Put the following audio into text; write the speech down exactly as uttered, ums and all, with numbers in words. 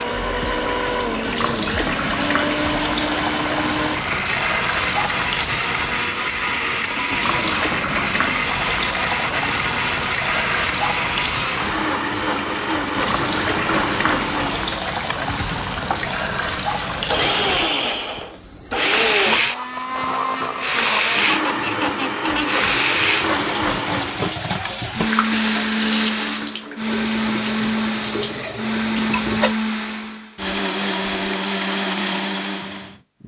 (no speech)